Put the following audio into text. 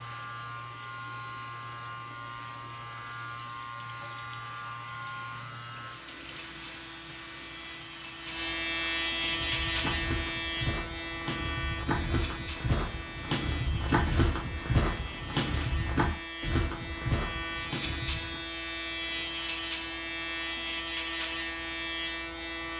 (no speech)